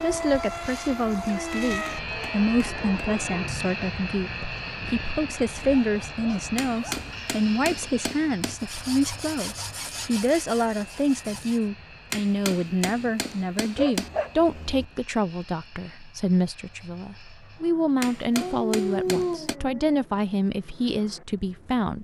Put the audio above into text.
Just look at Percival Beastly, the most unpleasant sort of goop. He pokes his fingers in his nose and wipes his hands from his clothes. He does a lot of things that you, I know, would never do. "Don't take the trouble, Doctor," said Mr. Travilla. "We will mount and follow you at once, to identify him if he is to be found.